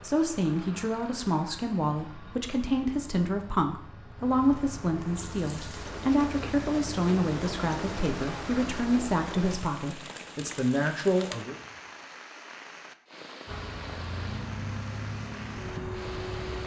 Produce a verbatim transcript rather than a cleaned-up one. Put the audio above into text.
So saying, he drew out a small skin wallet, which contained his tinder of punk, along with his flint and steel, and after carefully stowing away the scrap of paper, he returned the sack to his pocket. It's the natural...